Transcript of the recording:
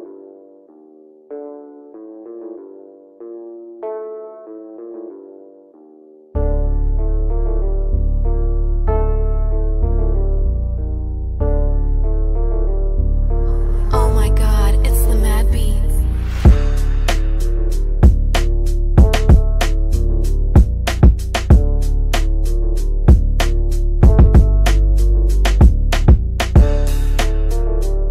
(no speech)